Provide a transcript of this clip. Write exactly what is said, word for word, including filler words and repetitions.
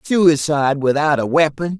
Suicide without a weapon?